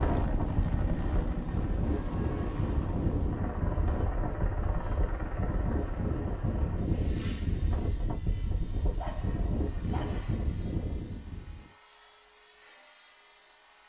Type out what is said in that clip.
(no speech)